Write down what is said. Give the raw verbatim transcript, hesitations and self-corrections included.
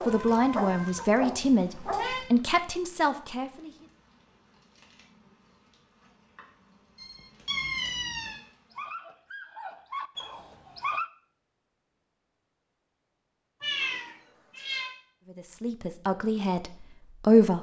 For the blind worm was very timid and kept himself carefully hidden. Over the sleeper's ugly head. Over